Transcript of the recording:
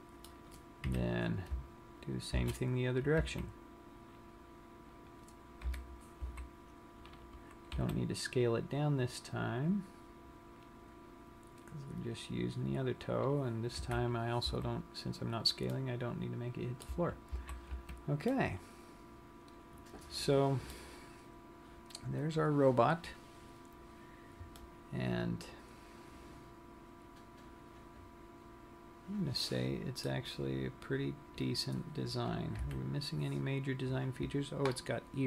And then do the same thing the other direction. Don't need to scale it down this time, because we're just using the other toe, and this time I also don't, since I'm not scaling, I don't need to make it hit the floor. Okay, so there's our robot, and I'm going to say it's actually a pretty decent design. Are we missing any major design features? Oh, it's got ears.